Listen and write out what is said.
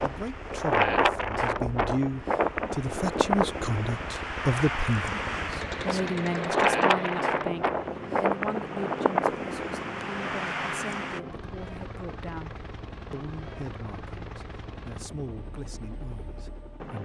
A great trouble, I think, has been due to the fatuous conduct of the penguins. The leading man was just riding into the bank, and the one that led Jim's horse was the tiny bit of sand that the water had brought down. Dawn head markings, their small glistening eyes.